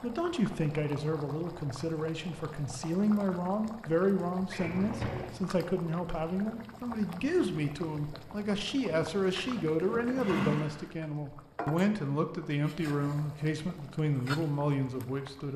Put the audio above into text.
But don't you think I deserve a little consideration for concealing my wrong, very wrong sentiments, since I couldn't help having them? Somebody gives me to him, like a she-ass or a she-goat or any other domestic animal. I went and looked at the empty room, the casement between the little mullions of which stood